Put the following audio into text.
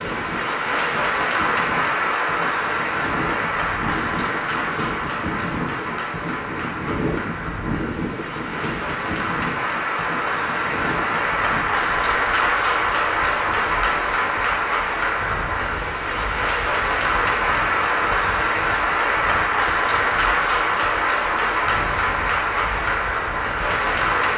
(no speech)